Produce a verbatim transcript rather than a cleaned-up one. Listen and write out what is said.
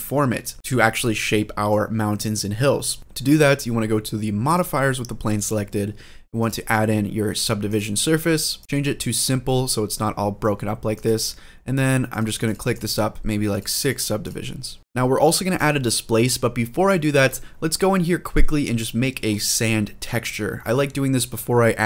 form it, to actually shape our mountains and hills. To do that, you want to go to the modifiers with the plane selected. You want to add in your subdivision surface, change it to simple so it's not all broken up like this. And then I'm just going to click this up, maybe like six subdivisions. Now we're also going to add a displace, but before I do that, let's go in here quickly and just make a sand texture. I like doing this before I